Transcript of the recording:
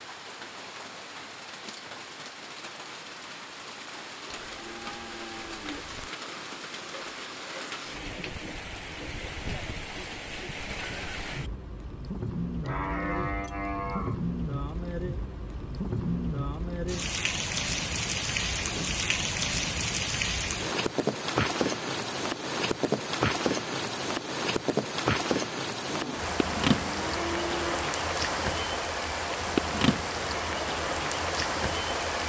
(no speech)